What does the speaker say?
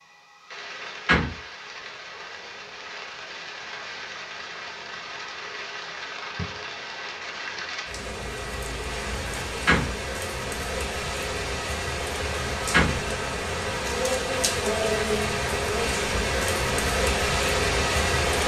(no speech)